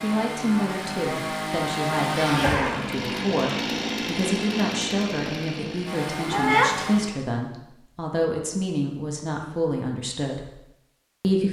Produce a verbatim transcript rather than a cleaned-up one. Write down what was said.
She liked him better too than she had done a year or two before, because he did not show her any of the eager attention which teased her then, although its meaning was not fully understood. Eve